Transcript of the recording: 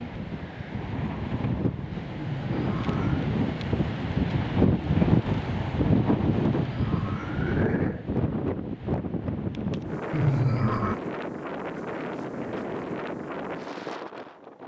(no speech)